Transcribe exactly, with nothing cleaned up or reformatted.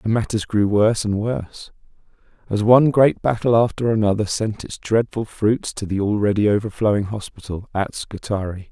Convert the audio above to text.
and matters grew worse and worse, as one great battle after another sent its dreadful fruits to the already overflowing hospital at Scutari.